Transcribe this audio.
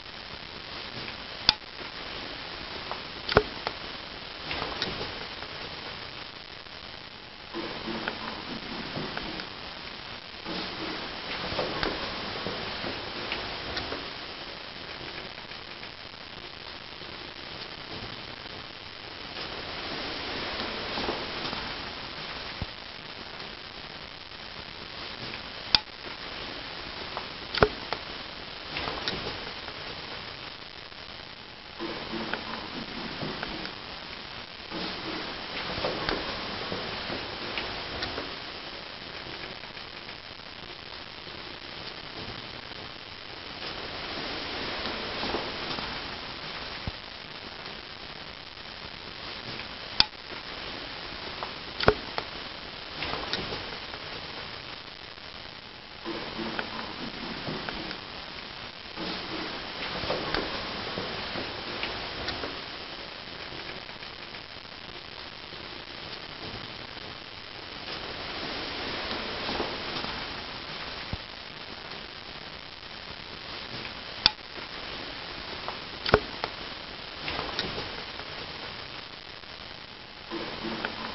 (no speech)